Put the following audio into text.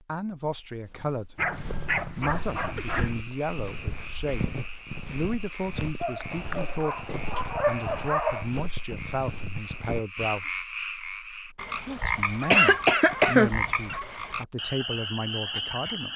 Anne of Austria coloured. Mazarin became yellow with shame. Louis XIV was deeply thoughtful, and a drop of moisture fell from his pale brow. "What men," murmured he, "at the table of my Lord the Cardinal?"